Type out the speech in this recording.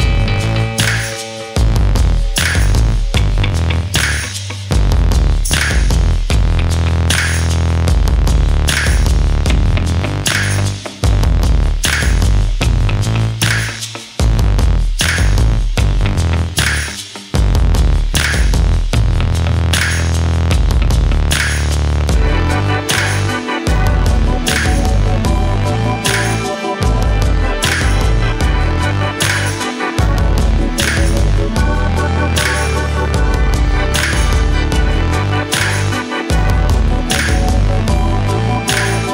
(no speech)